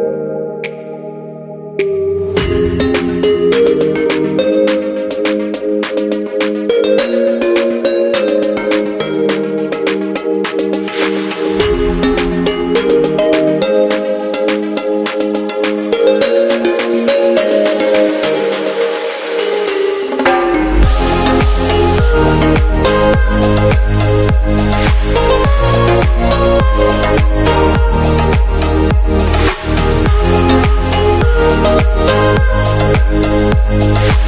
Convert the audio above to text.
(no speech)